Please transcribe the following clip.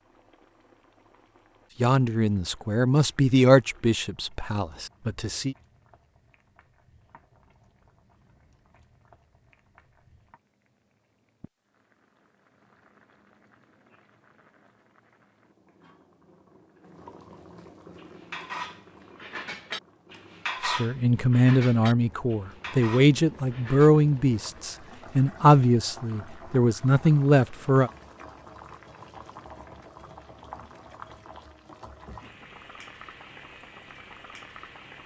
Yonder in the square must be the Archbishop's palace, but to see... in command of an army corps. They wage it like burrowing beasts, and obviously there was nothing left for us.